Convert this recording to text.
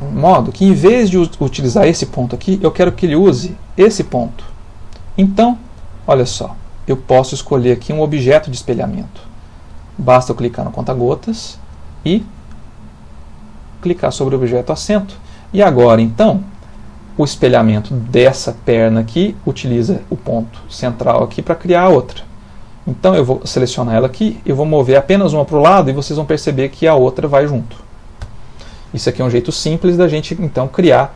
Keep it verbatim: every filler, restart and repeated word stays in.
modo que, em vez de utilizar esse ponto aqui, eu quero que ele use esse ponto. Então, olha só, eu posso escolher aqui um objeto de espelhamento. Basta eu clicar no conta-gotas e clicar sobre o objeto assento. E agora, então, o espelhamento dessa perna aqui utiliza o ponto central aqui para criar a outra. Então eu vou selecionar ela aqui, eu vou mover apenas uma para o lado e vocês vão perceber que a outra vai junto. Isso aqui é um jeito simples da gente então criar